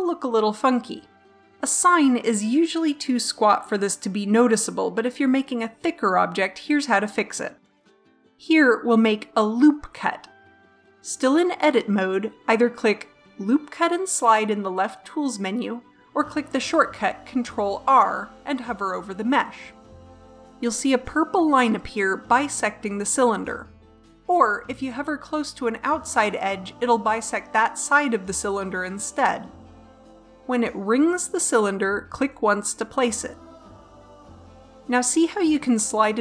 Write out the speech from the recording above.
look a little funky. A sign is usually too squat for this to be noticeable, but if you're making a thicker object, here's how to fix it. Here we'll make a loop cut. Still in edit mode, either click Loop Cut and Slide in the left Tools menu, or click the shortcut Ctrl-R and hover over the mesh. You'll see a purple line appear bisecting the cylinder. Or, if you hover close to an outside edge, it'll bisect that side of the cylinder instead. When it rings the cylinder, click once to place it. Now see how you can slide